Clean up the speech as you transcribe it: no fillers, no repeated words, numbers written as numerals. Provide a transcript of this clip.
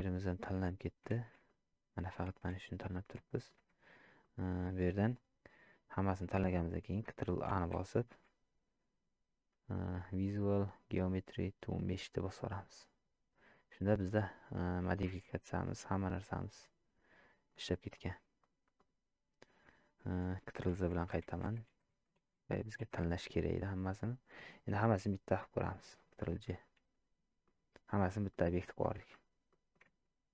Birimiz ham tanlanib ketdi. Mana faqat mana shuni tanlab turibmiz. Bu yerdan hammasini tanlaganimizdan keyin Ctrl A ni bosib Visual Geometry to Mesh deb bosib olamiz. Shunda bizda modifikatsiyamiz, hamma narsamiz ishlab ketgan. Ctrl Z bilan qaytaman. Bizga tanlash kerak edi hammasini. Endi hammasini bitta qilib ko'ramiz. Ctrl J. Hammasini bitta obyekt qilib oldik.